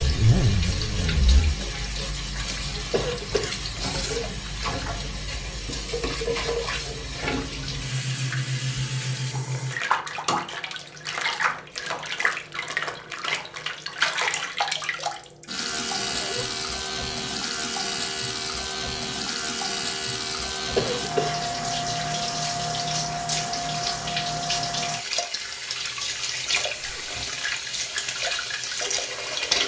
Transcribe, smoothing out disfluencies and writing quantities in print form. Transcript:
(no speech)